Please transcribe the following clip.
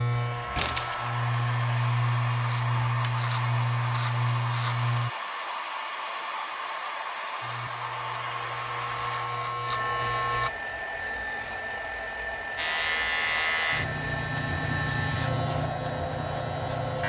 (no speech)